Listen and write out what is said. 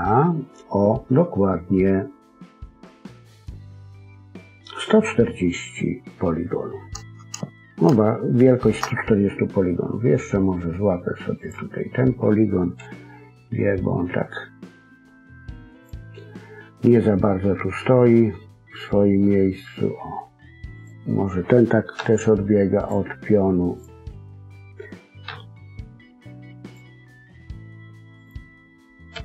o dokładnie 140 poligonów. No, wielkość 140 poligonów. Jeszcze może złapę sobie tutaj ten poligon, bo on tak nie za bardzo tu stoi w swoim miejscu. O, może ten tak też odbiega od pionu.